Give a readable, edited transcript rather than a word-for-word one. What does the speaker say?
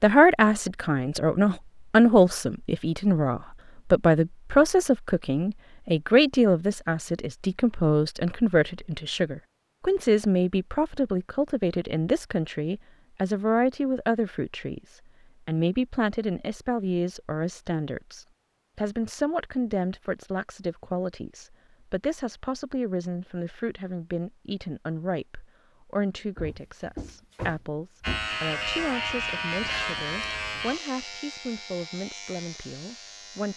The hard acid kinds are unwholesome if eaten raw, but by the process of cooking, a great deal of this acid is decomposed and converted into sugar. Quinces may be profitably cultivated in this country as a variety with other fruit trees, and may be planted in espaliers or as standards. It has been somewhat condemned for its laxative qualities, but this has possibly arisen from the fruit having been eaten unripe, or in too great excess. Apples allow 2 ounces of moist sugar, 1/2 teaspoonful of minced lemon peel, 1